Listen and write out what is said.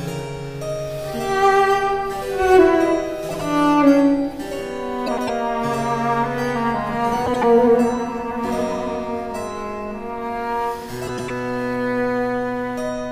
(no speech)